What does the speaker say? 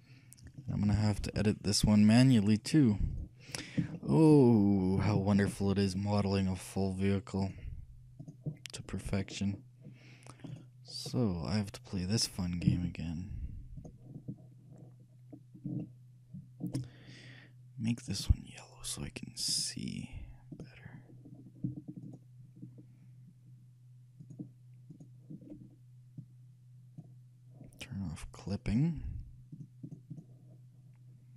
I'm going to have to edit this one manually too. Oh, how wonderful it is modeling a full vehicle to perfection. So I have to play this fun game again. Make this one yellow so I can see better. Turn off clipping.